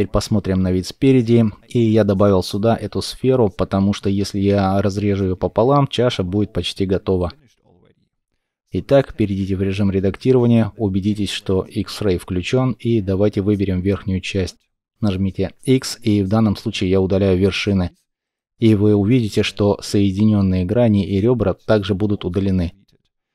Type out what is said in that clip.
Теперь посмотрим на вид спереди. И я добавил сюда эту сферу, потому что если я разрежу ее пополам, чаша будет почти готова. Итак, перейдите в режим редактирования, убедитесь, что X-Ray включен, и давайте выберем верхнюю часть. Нажмите X, и в данном случае я удаляю вершины. И вы увидите, что соединенные грани и ребра также будут удалены.